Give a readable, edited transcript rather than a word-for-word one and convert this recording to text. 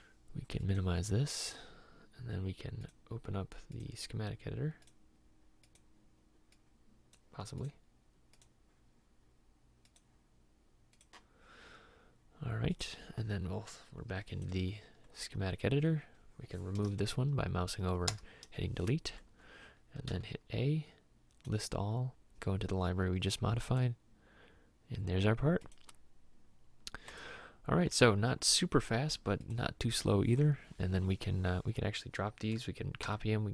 We can minimize this, and then we can open up the schematic editor, possibly. All right, and then we're back in the schematic editor. We can remove this one by mousing over, hitting delete, and then hit A, list all, go into the library we just modified, and there's our part. All right, so not super fast, but not too slow either. And then we can actually drop these. We can copy them. We